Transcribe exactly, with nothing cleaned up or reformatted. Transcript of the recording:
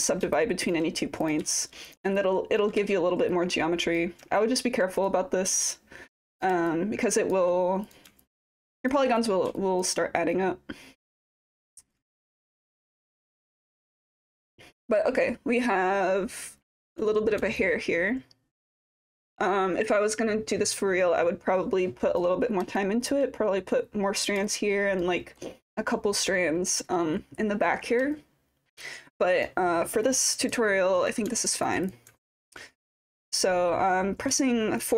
subdivide between any two points, and that'll it'll give you a little bit more geometry. I would just be careful about this, um, because it will your polygons will will start adding up. But okay, we have a little bit of a hair here. Um, if I was gonna do this for real, I would probably put a little bit more time into it. Probably put more strands here and like a couple strands um, in the back here. But uh, for this tutorial, I think this is fine. So I'm pressing